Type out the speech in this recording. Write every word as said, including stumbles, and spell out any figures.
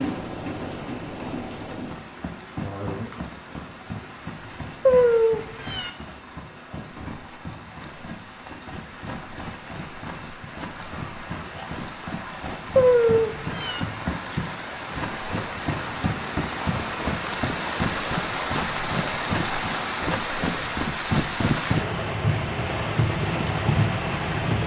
(no speech)